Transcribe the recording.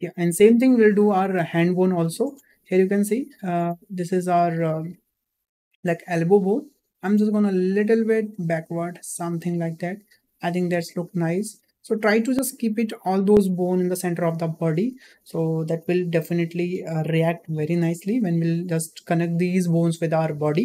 Yeah, and same thing we'll do our hand bone also. Here you can see this is our like elbow bone. I'm just gonna little bit backward, something like that. I think that's look nice. So try to just keep it all those bone in the center of the body. So that will definitely react very nicely when we'll just connect these bones with our body.